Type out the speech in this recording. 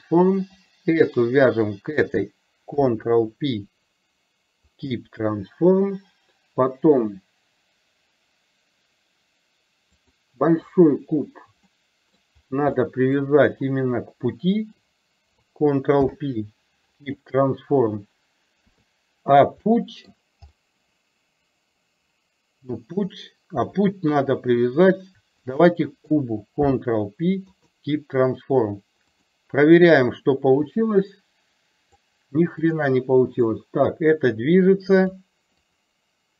Эту вяжем к этой. Ctrl-P. Keep Transform. Потом большой куб надо привязать именно к пути. Ctrl-P. Keep Transform. А путь надо привязать, давайте к кубу. Ctrl-P, Keep Transform. Проверяем, что получилось. Ни хрена не получилось. Так, это движется.